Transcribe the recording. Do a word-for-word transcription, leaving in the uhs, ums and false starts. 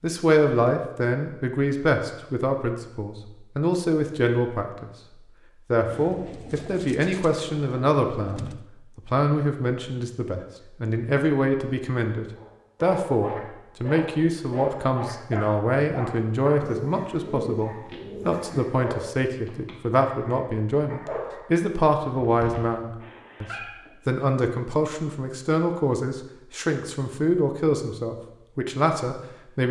This way of life, then, agrees best with our principles, and also with general practice. Therefore, if there be any question of another plan, the plan we have mentioned is the best, and in every way to be commended. Therefore, to make use of what comes in our way and to enjoy it as much as possible, not to the point of satiety, for that would not be enjoyment, is the part of a wise man. Then under compulsion from external causes, shrinks from food or kills himself, which latter